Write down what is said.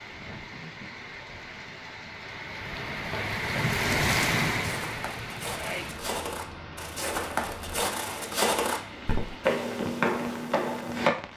(no speech)